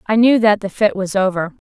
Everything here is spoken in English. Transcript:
I knew that the fit was over.